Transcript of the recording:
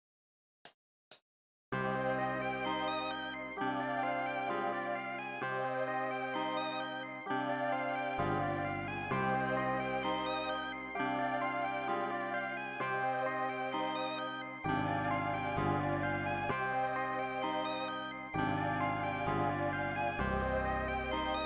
(no speech)